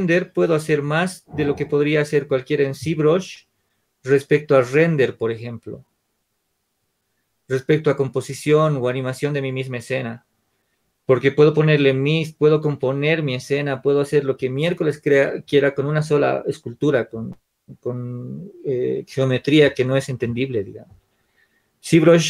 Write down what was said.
render puedo hacer más de lo que podría hacer cualquiera en ZBrush respecto a render, por ejemplo. Respecto a composición o animación de mi misma escena. Porque puedo ponerle mist, puedo componer mi escena, puedo hacer lo que miércoles quiera con una sola escultura, con geometría que no es entendible, digamos. ZBrush